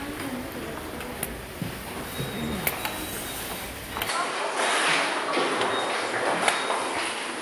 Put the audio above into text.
(no speech)